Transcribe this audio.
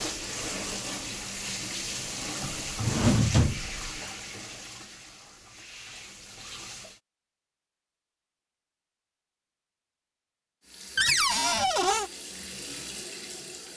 (no speech)